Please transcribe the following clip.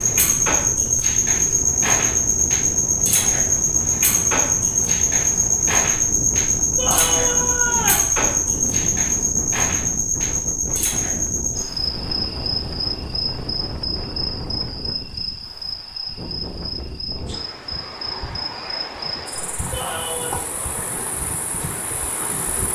(no speech)